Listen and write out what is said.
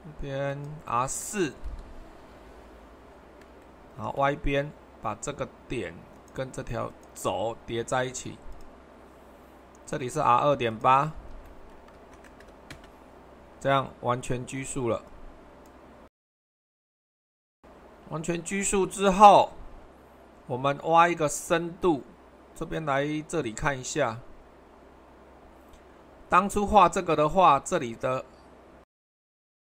这边 R4， 然后 Y 边把这个点跟这条轴叠在一起，这里是 R2.8， 这样完全拘束了。完全拘束之后，我们挖一个深度，这边来这里看一下。当初画这个的话，这里的